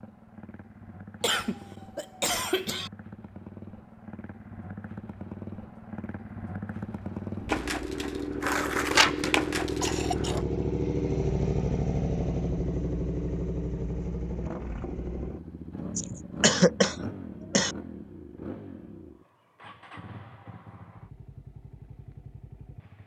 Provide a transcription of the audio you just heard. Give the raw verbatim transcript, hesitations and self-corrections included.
(no speech)